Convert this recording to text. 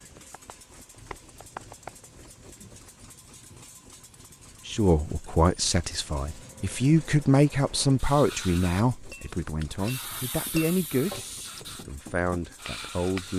Shaw were quite satisfied. "If you could make up some poetry now," Edward went on, "would that be any good?" And found that old